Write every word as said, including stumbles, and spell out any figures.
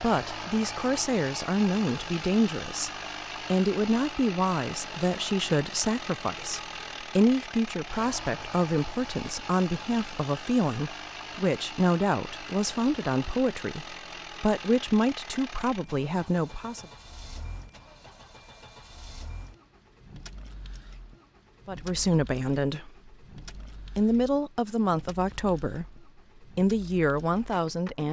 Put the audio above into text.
But these corsairs are known to be dangerous, and it would not be wise that she should sacrifice any future prospect of importance on behalf of a feeling which, no doubt, was founded on poetry, but which might too probably have no possible but were soon abandoned. In the middle of the month of October, in the year one thousand